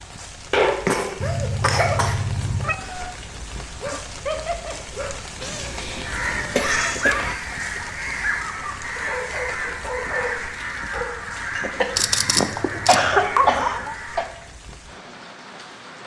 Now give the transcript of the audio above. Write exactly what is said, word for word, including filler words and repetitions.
(no speech)